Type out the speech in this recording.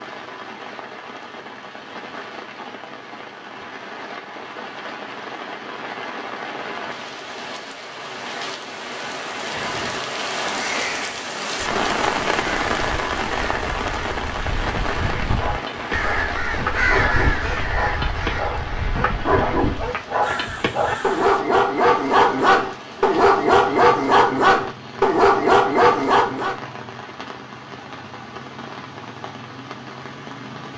(no speech)